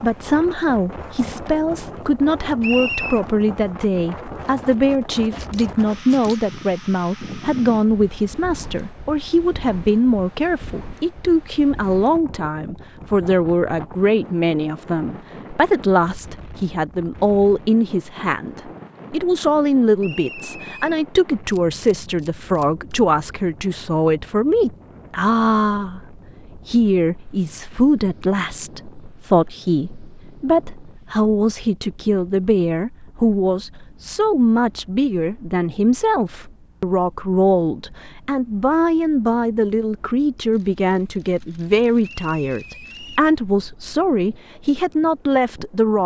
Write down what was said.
But somehow his spells could not have worked properly that day, as the bear chief did not know that Red Mouth had gone with his master, or he would have been more careful. It took him a long time, for there were a great many of them, but at last he had them all in his hand. It was all in little bits, and I took it to our sister the frog to ask her to sew it for me. "Ah, here is food at last," thought he. But how was he to kill the bear, who was so much bigger than himself? The rock rolled, and by the little creature began to get very tired, and was sorry he had not left the rock